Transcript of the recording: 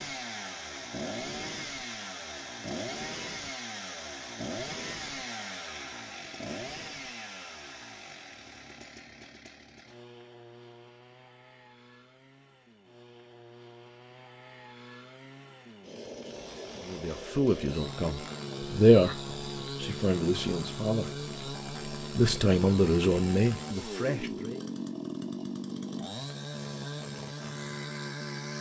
You'll be a fool if you don't come. There, she found Lucien's father, this time under his own name, the fresh bread.